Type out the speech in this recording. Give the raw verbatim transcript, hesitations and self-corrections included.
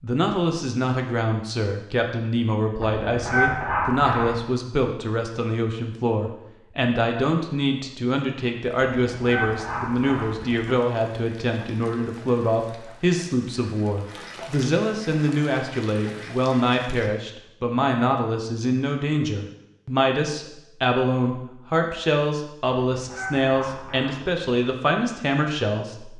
"The Nautilus is not aground, sir," Captain Nemo replied icily. "The Nautilus was built to rest on the ocean floor, and I don't need to undertake the arduous labors, the maneuvers D'Urville had to attempt in order to float off his sloops of war. The Zealous and the new Astrolabe well nigh perished, but my Nautilus is in no danger. Midas, abalone, harp shells, obelisk snails, and especially the finest hammer shells